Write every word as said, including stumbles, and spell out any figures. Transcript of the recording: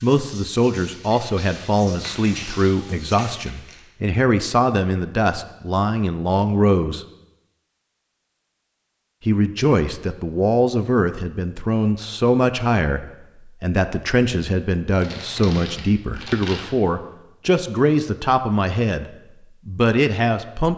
Most of the soldiers also had fallen asleep through exhaustion, and Harry saw them in the dusk lying in long rows. He rejoiced that the walls of earth had been thrown so much higher, and that the trenches had been dug so much deeper. Before just grazed the top of my head, but it has pumped